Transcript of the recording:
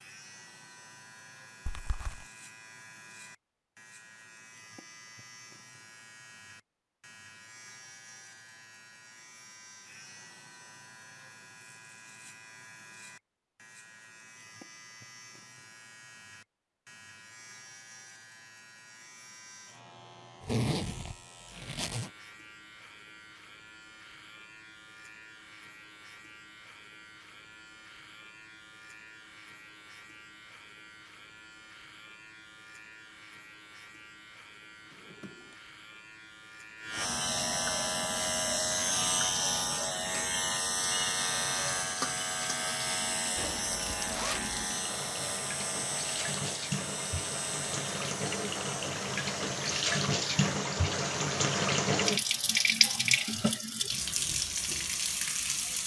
(no speech)